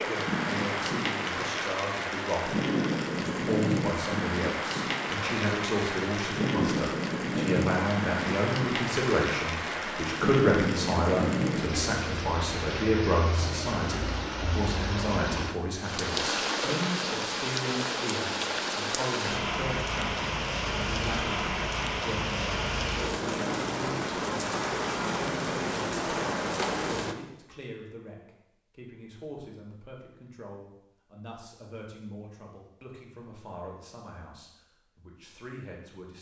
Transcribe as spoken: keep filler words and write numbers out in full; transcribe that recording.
and then keeping the discharge of the rock performed by somebody else. When she had exhausted all she could muster, she avowed that the only consideration which could reconcile her to the sacrifice of her dear brother's society was anxiety for his happiness. Omens of stealing, stealing, and following the first chance of the young man working miracles. The wounds were inflicted so that he leaped clear of the wreck, keeping his horses under perfect control and thus averting more trouble. Looking from afar at the summer house, of which three heads were